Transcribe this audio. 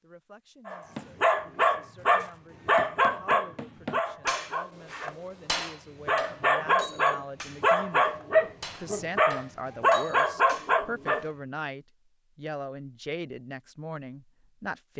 The reflection necessary to produce a certain number using tolerable production augments more than he is aware of the mass of knowledge in the community. Chrysanthemums are the worst. Perfect overnight, yellow and jaded next morning. Not